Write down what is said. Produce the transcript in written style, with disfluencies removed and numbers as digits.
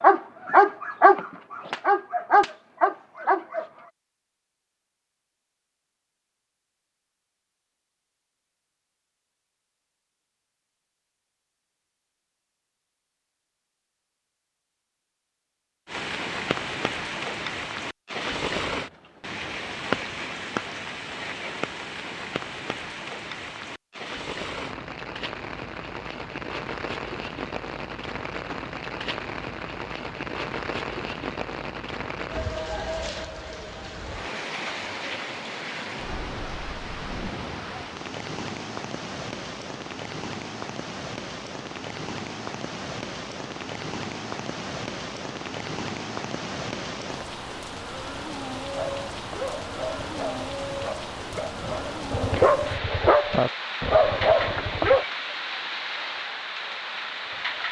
(no speech)